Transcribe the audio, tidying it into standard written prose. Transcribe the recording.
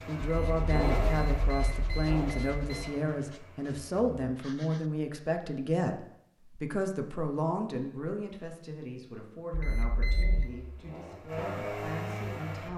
We drove our band of cattle across the plains and over the Sierras and have sold them for more than we expected to get. Because the prolonged and brilliant festivities would afford her an opportunity to display her fancy and talent.